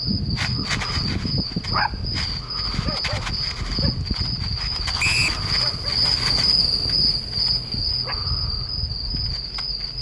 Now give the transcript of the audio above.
(no speech)